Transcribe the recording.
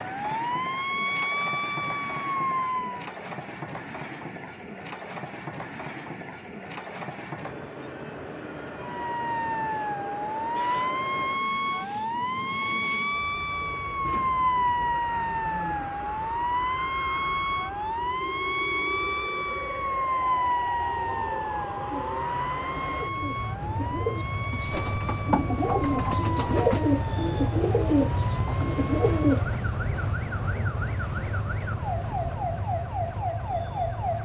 (no speech)